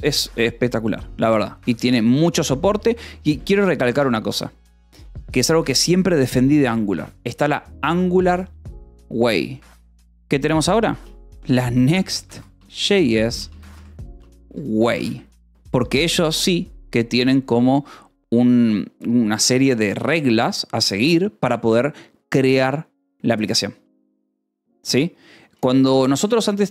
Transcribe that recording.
es espectacular, la verdad. Y tiene mucho soporte. Y quiero recalcar una cosa, que es algo que siempre defendí de Angular. Está la Angular Way. ¿Qué tenemos ahora? La Next.js Way. Porque ellos sí que tienen como una serie de reglas a seguir para poder crear la aplicación. ¿Sí? Cuando nosotros antes